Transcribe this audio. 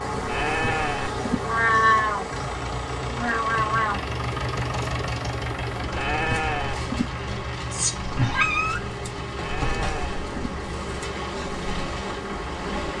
(no speech)